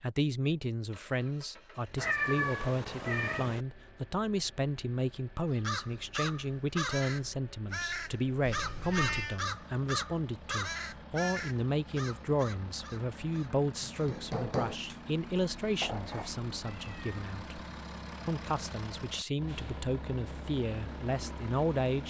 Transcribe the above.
At these meetings of friends, artistically or poetically inclined, the time is spent in making poems and exchanging witty turn sentiments, to be read, commented on, and responded to, or in the making of drawings with a few bold strokes of the brush, in illustrations of some subject given out, on customs which seem to betoken a fear lest in old age